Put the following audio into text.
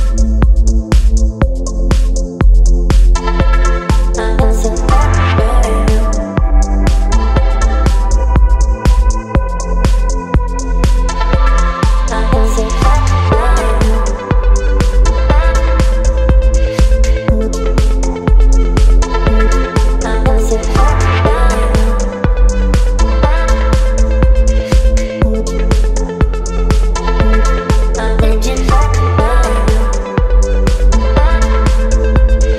(no speech)